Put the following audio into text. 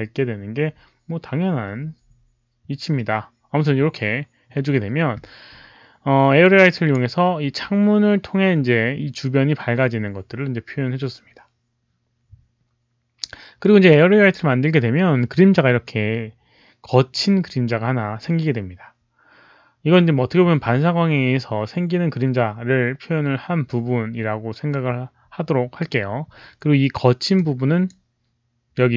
맺게 되는 게 뭐 당연한 이치입니다. 아무튼 이렇게 해주게 되면 에어리라이트를 이용해서 이 창문을 통해 이제 이 주변이 밝아지는 것들을 이제 표현해 줬습니다. 그리고 이제 에어리라이트를 만들게 되면 그림자가 이렇게 거친 그림자가 하나 생기게 됩니다. 이건 이제 뭐 어떻게 보면 반사광에 의해서 생기는 그림자를 표현을 한 부분이라고 생각을 하도록 할게요. 그리고 이 거친 부분은 여기